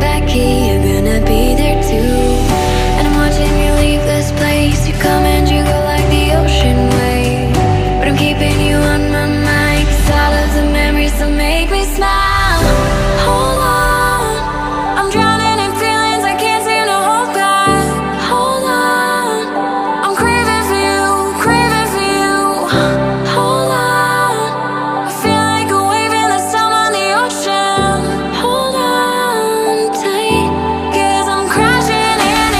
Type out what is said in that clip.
Becky, you're gonna be there too. And I'm watching you leave this place. You come and you go like the ocean wave. But I'm keeping you on my mind, 'cause all of the memories that make me smile. Hold on, I'm drowning in feelings I can't seem to hold back. Hold on, I'm craving for you, craving for you. Hold on, I feel like a wave in the storm on the ocean. Hold on tight, 'cause I'm crashing in